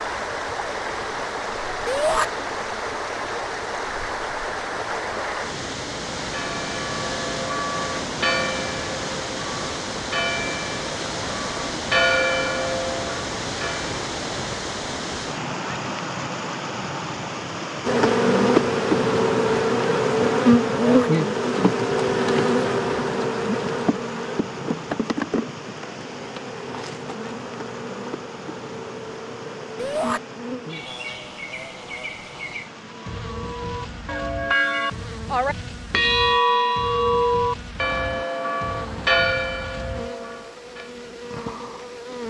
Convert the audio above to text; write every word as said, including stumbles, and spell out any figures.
All right.